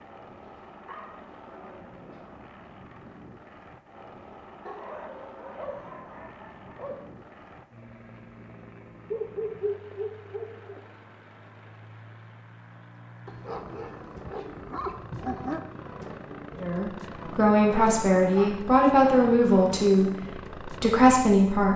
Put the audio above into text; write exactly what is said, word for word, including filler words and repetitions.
Growing prosperity brought about the removal to De Crespigny Park.